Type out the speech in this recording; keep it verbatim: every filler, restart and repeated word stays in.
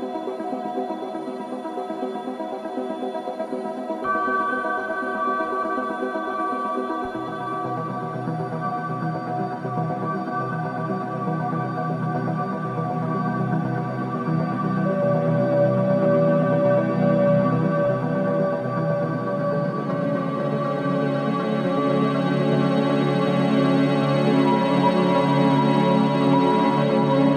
(no speech)